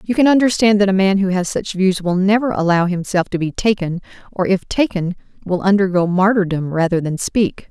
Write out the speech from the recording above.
You can understand that a man who has such views will never allow himself to be taken, or if taken, will undergo martyrdom rather than speak.